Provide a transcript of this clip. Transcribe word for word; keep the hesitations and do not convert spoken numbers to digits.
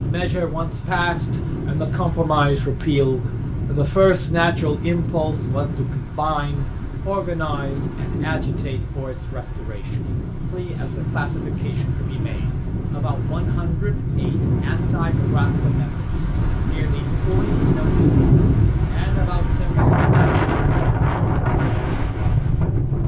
measure once passed and the compromise repealed, the first natural impulse was to combine, organize, and agitate for its restoration. As a classification could be made, about one hundred eight anti-Nebraska members, nearly forty notices, and about seventy